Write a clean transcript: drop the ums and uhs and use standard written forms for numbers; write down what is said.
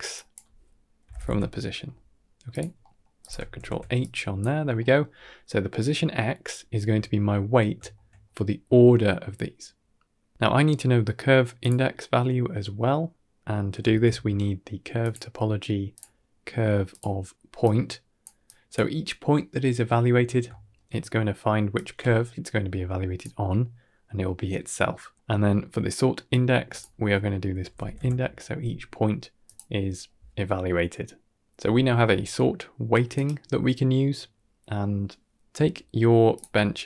X from the position. Okay, so Control H on there we go. So the position X is going to be my weight for the order of these. Now I need to know the curve index value as well, and to do this we need the curve topology curve of point. So each point that is evaluated, it's going to find which curve it's going to be evaluated on, and it will be itself. And then for the sort index, we are going to do this by index, so each point is evaluated. So we now have a sort weighting that we can use, and take your bench